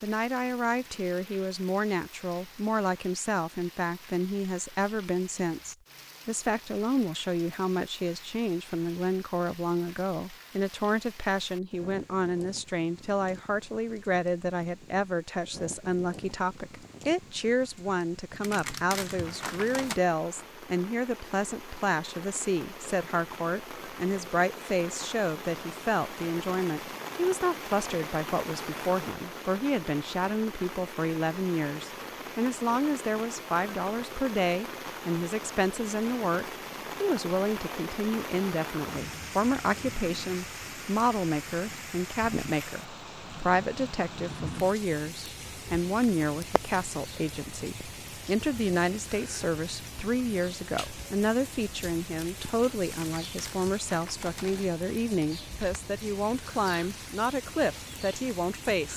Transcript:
The night I arrived here, he was more natural, more like himself, in fact, than he has ever been since. This fact alone will show you how much he has changed from the Glencore of long ago. In a torrent of passion, he went on in this strain, till I heartily regretted that I had ever touched this unlucky topic. It cheers one to come up out of those dreary dells and hear the pleasant plash of the sea, said Harcourt, and his bright face showed that he felt the enjoyment. He was not flustered by what was before him, for he had been shadowing people for 11 years, and as long as there was $5 per day and his expenses in the work, he was willing to continue indefinitely. Former occupation, model maker and cabinet maker, private detective for 4 years, and 1 year with the Castle Agency. Entered the United States service 3 years ago. Another feature in him, totally unlike his former self, struck me the other evening. That he won't climb, not a cliff that he won't face.